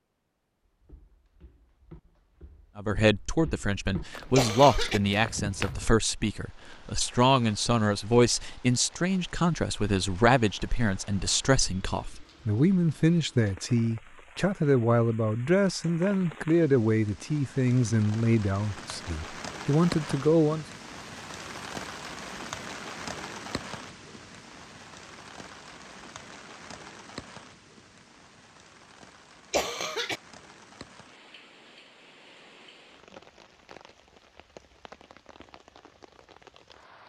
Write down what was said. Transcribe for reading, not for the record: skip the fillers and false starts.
Our head toward the Frenchman was lost in the accents of the first speaker, a strong and sonorous voice in strange contrast with his ravaged appearance and distressing cough. The women finished their tea, chatted a while about dress, and then cleared away the tea things and lay down to sleep. He wanted to go on.